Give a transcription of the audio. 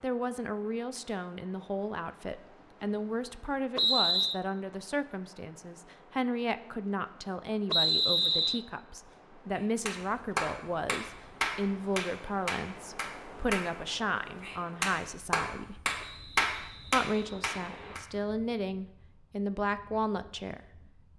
There wasn't a real stone in the whole outfit, and the worst part of it was that under the circumstances, Henriette could not tell anybody over the teacups that Mrs. Rockerbilt was, in vulgar parlance, putting up a shine on high society. Aunt Rachel sat, still and knitting, in the black walnut chair,